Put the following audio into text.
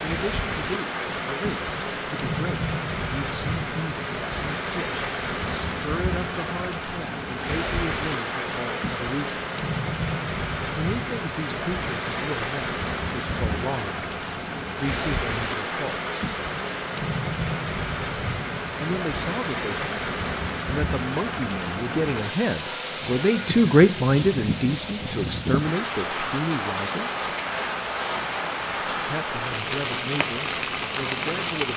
In addition to these, the roots, to be great, need some increase in pitch to stir it up the hard fat the bakery have learned to call evolution. When we think of these creatures as little men, which is all wrong, we see they have their faults. And when they saw that they had them, and that the monkey men were getting ahead, were they too great-minded and decent to exterminate their puny rivals? Captain, our beloved Major, was a graduate of